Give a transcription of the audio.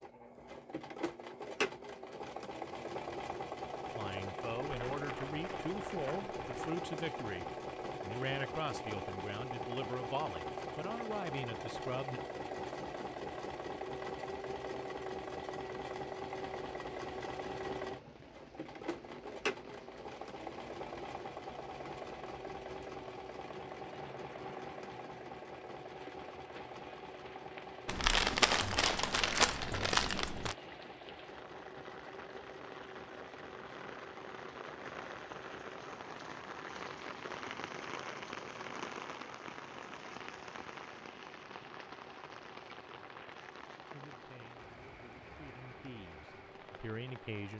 Flying foe, in order to reap to the full the fruits of victory, and he ran across the open ground to deliver a volley, but on arriving at the scrub, thieves, appearing occasionally